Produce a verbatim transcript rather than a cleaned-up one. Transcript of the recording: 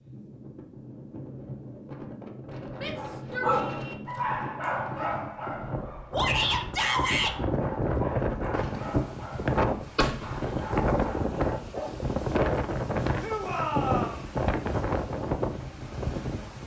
Mystery! What are you doing? To, uh...